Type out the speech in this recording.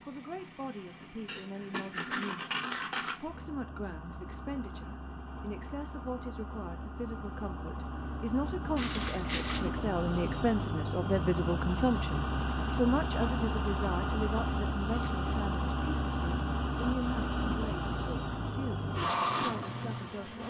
For the great body of the people in any modern community, approximate ground of expenditure in excess of what is required for physical comfort is not a conscious effort to excel in the expensiveness of their visible consumption, so much as it is a desire to live up to the conventional standard of decency in the amount of grain that is consumed.